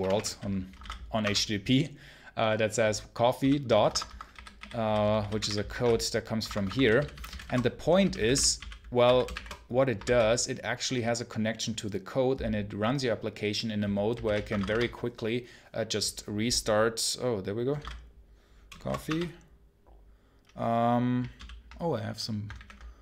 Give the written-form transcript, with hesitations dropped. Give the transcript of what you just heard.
world on HTTP that says coffee dot, which is a code that comes from here. And the point is, well, what it does, it actually has a connection to the code and it runs your application in a mode where it can very quickly just restart. Oh, there we go. Coffee. Oh, I have some